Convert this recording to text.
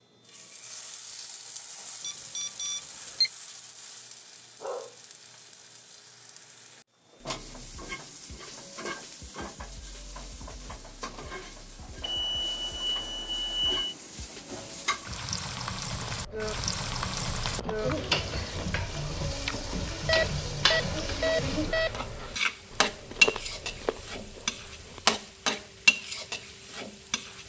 (no speech)